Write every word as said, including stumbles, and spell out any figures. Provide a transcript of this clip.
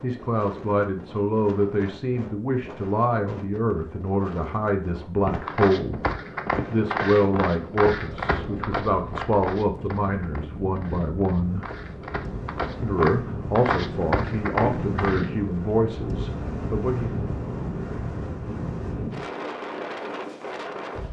These clouds glided so low that they seemed to wish to lie on the earth in order to hide this black hole, this well-like orifice, which was about to swallow up the miners one by one. Durer also thought he often heard human voices, but when he